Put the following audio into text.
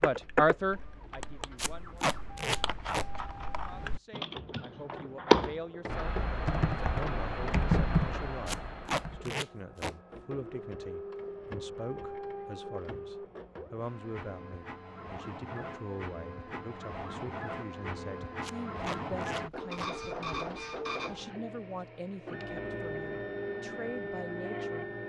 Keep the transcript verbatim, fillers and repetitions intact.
But, Arthur, I give you one more. For Father's sake, I hope you will avail yourself. Stood looking at them, full of dignity, and spoke as follows. Her arms were about me, and she did not draw away, but looked up in sweet confusion and said, "You are the best and kindest of mothers. I should never want anything kept from you. Trade by nature,